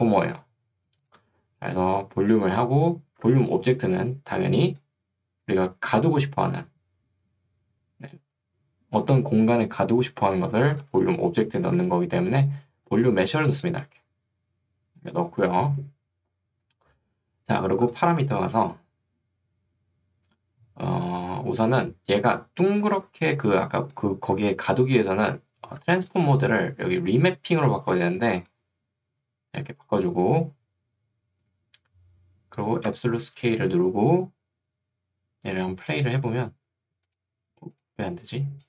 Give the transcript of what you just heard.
소모예요. 그래서 볼륨을 하고 볼륨 오브젝트는 당연히 우리가 가두고 싶어하는 어떤 공간에 가두고 싶어하는 것을 볼륨 오브젝트에 넣는 거기 때문에 볼륨 메셔를 넣습니다. 이렇게 넣고요. 자, 그리고 파라미터 가서 우선은 얘가 둥그렇게 아까 거기에 가두기 위해서는 트랜스폼 모드를 여기 리매핑으로 바꿔야 되는데 이렇게 바꿔주고 그리고 앱솔루트 스케일을 누르고 얘를 한번 플레이를 해보면 왜 안 되지?